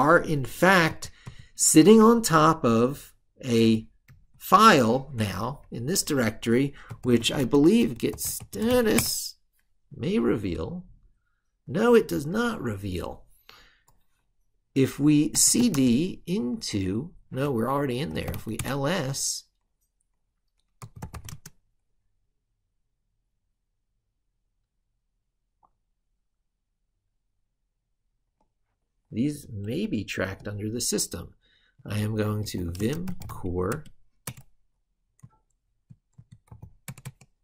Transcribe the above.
are in fact sitting on top of a file now in this directory, which I believe gets status, may reveal. No, it does not reveal. If we cd into, no, we're already in there. If we ls, these may be tracked under the system. I am going to vim core